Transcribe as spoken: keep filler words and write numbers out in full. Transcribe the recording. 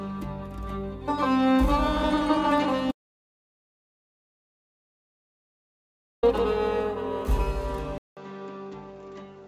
(no speech)